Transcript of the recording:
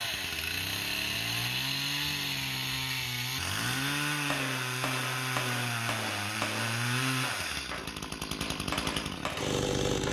(no speech)